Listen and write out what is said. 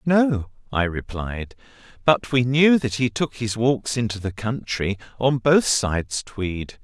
"No," I replied, "but we knew that he took his walks into the country on both sides Tweed.